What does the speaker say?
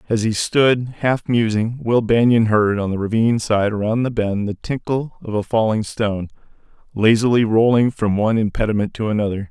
As he stood, half musing, Will Banion heard, on the ravine side around the bend, the tinkle of a falling stone, lazily rolling from one impediment to another.